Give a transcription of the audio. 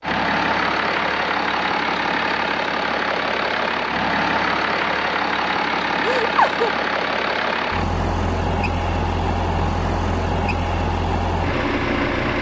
(no speech)